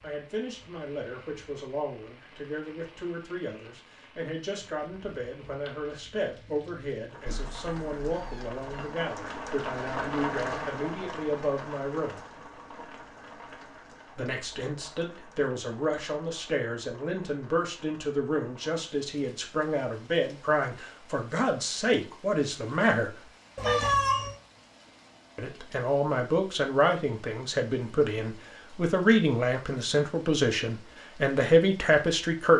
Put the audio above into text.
I had finished my letter, which was a long one, together with 2 or 3 others, and had just gotten to bed when I heard a step overhead as of someone walking along the gallery, which I now knew was immediately above my room. The next instant there was a rush on the stairs, and Linton burst into the room just as he had sprung out of bed, crying, "For God's sake, what is the matter?" And all my books and writing things had been put in, with a reading lamp in the central position, and the heavy tapestry curtain